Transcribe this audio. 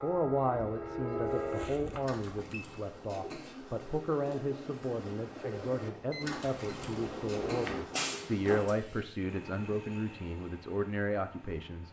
For a while it seemed as if the whole army would be swept off, but Hooker and his subordinates exerted every effort to restore order. The year life pursued its unbroken routine with its ordinary occupations,